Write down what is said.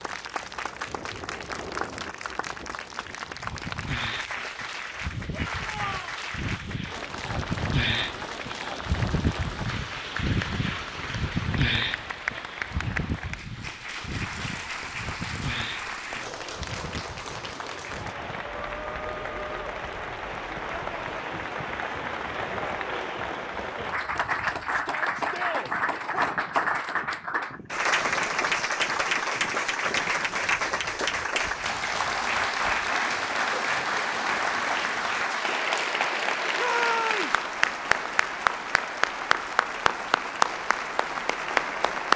(no speech)